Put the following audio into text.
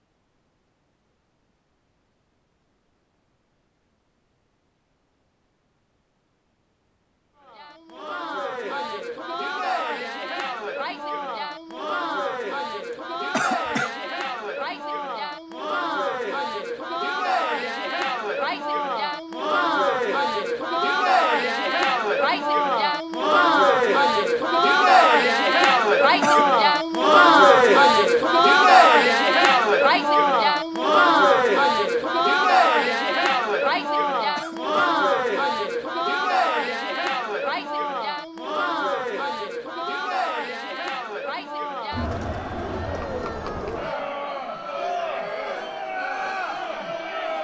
(no speech)